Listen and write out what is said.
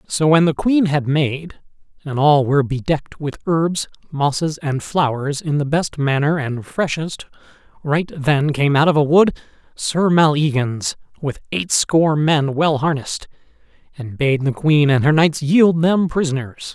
So when the queen had made, and all were bedecked with herbs, mosses, and flowers in the best manner and freshest, right then came out of a wood Sir Maleagans, with 80 men well harnessed, and bade the queen and her knights yield them prisoners.